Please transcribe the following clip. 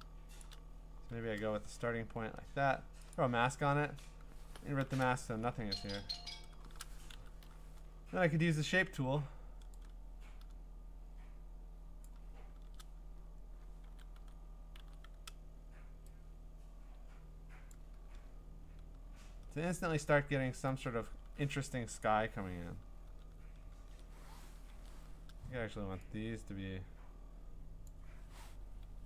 So maybe I go with the starting point like that. Throw a mask on it. Invert the mask so nothing is here. Then I could use the shape tool. To instantly start getting some sort of interesting sky coming in. I actually want these to be